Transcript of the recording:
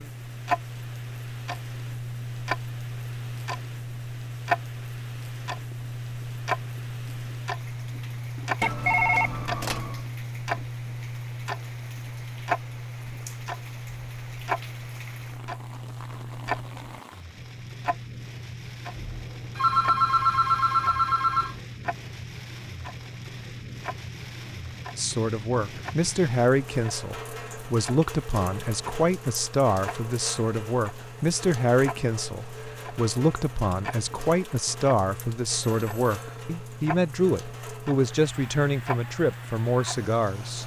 Sort of work. Mr. Harry Kinsell was looked upon as quite a star for this sort of work. Mr. Harry Kinsell was looked upon as quite a star for this sort of work. He met Druitt, who was just returning from a trip for more cigars.